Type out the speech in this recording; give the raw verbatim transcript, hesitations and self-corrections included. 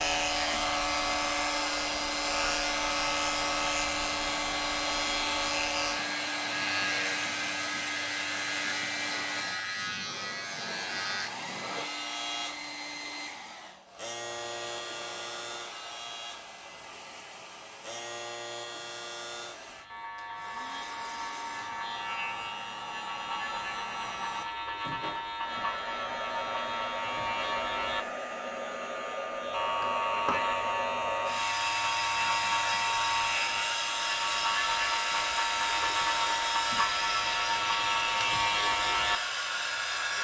(no speech)